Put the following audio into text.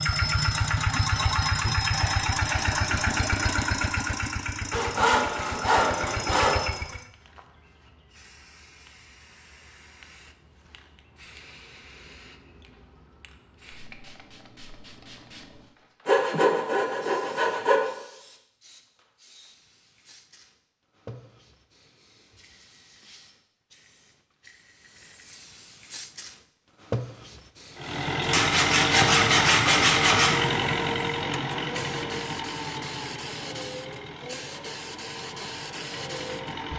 (no speech)